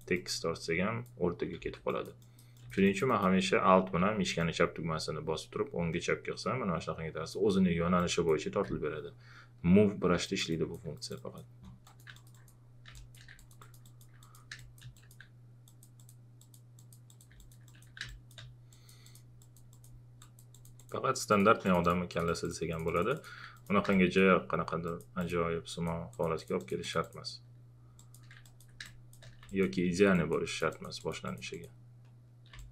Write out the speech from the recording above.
tekst tortsak ham o'rtaga ketib qoladi. Shuning uchun men hamisha alt bilan mishkani chap tugmasini bosib turib, o'ngga chapga qilsam, mana shunaqa tarzda o'zining yo'nalishi bo'yicha tortilib beradi. Move brushda ishlaydi bu funksiya faqat. Faqat standart men odamni kallasi desak ham bo'ladi. Unaqangacha qanaqadir ajoyib simon holatga olib kelish shart emas. Yoki idealni bo'lishi shart emas boshlanishiga.